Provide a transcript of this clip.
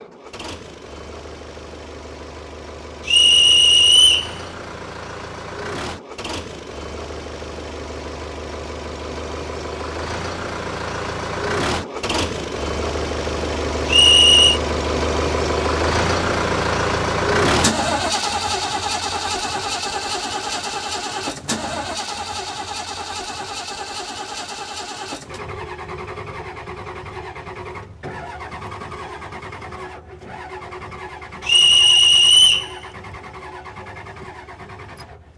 (no speech)